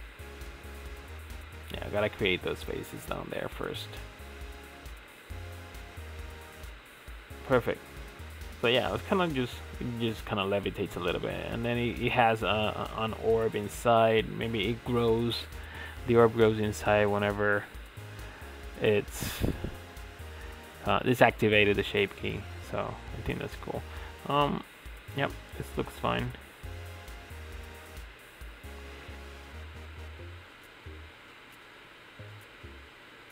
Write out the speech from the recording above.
Yeah, I gotta create those spaces down there first. Perfect. So yeah, it's kind of just kind of levitates a little bit, and then it has an orb inside. Maybe it grows. The orb grows inside whenever it's disactivated the shape key. So I think that's cool. Yep, this looks fine.